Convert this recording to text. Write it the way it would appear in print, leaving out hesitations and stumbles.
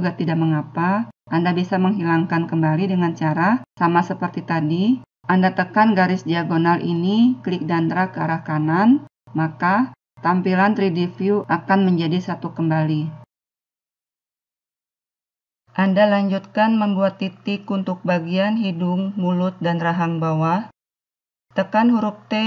juga tidak mengapa. Anda bisa menghilangkan kembali dengan cara sama seperti tadi. Anda tekan garis diagonal ini, klik dan drag ke arah kanan, maka tampilan 3D View akan menjadi satu kembali. Anda lanjutkan membuat titik untuk bagian hidung, mulut, dan rahang bawah. Tekan huruf T